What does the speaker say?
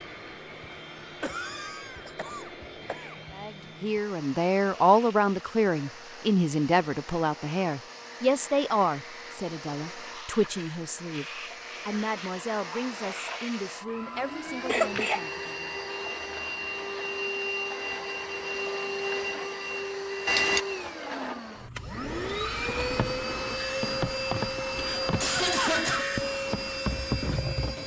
Dragged here and there, all around the clearing, in his endeavor to pull out the hair. "Yes, they are," said Adela, twitching her sleeve. "And Mademoiselle brings us in this room every single time we come together."